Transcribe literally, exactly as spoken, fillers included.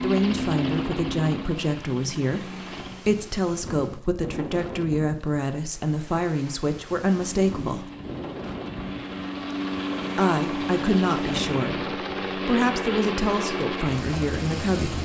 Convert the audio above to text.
The rangefinder for the giant projector was here. Its telescope with the trajectory apparatus and the firing switch were unmistakable. I, I could not be sure. Perhaps there was a telescope finder here in the cubby.